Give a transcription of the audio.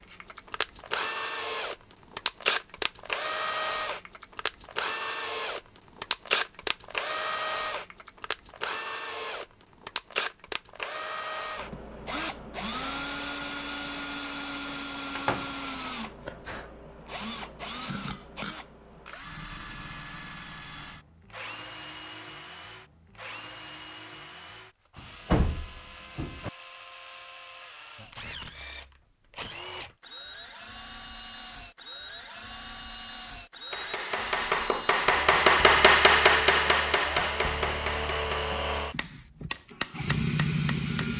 (no speech)